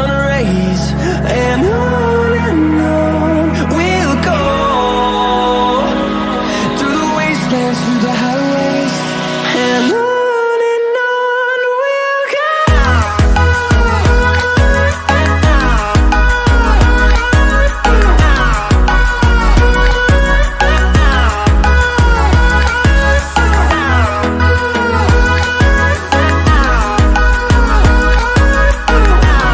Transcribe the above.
rays, and on we'll go, through the wastelands, through the highways, and on we'll go.